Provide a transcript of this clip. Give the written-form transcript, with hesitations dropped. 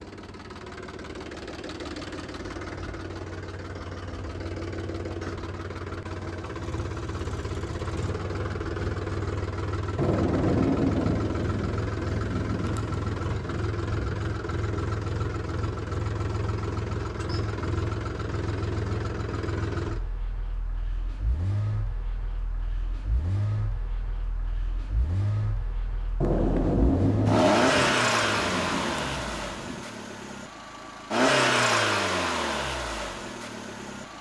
(no speech)